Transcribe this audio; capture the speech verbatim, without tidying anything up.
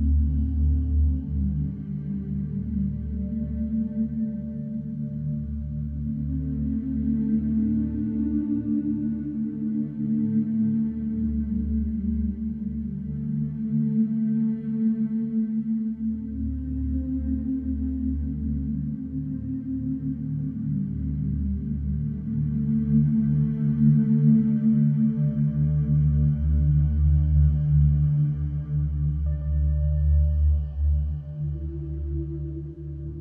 (no speech)